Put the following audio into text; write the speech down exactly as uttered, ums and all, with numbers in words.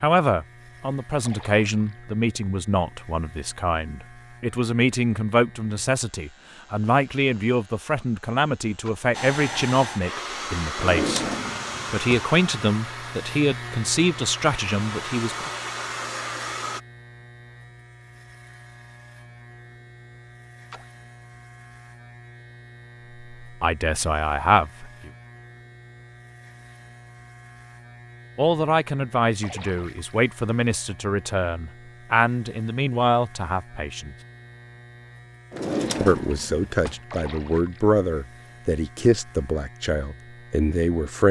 However, on the present occasion, the meeting was not one of this kind. It was a meeting convoked of necessity, unlikely in view of the threatened calamity to affect every chinovnik in the place. But he acquainted them that he had conceived a stratagem that he was... I dare say I have. All that I can advise you to do is wait for the minister to return, and, in the meanwhile, to have patience. Bert was so touched by the word brother that he kissed the black child, and they were friends.